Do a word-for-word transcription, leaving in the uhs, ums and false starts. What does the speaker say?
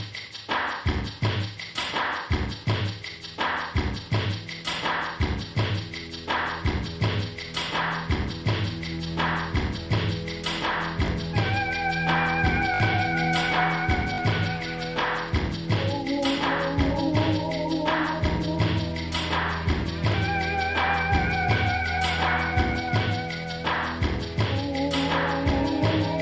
(no speech)